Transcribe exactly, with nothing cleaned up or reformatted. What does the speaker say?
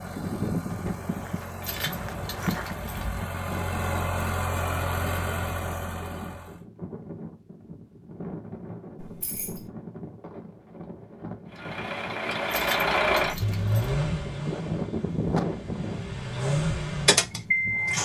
(no speech)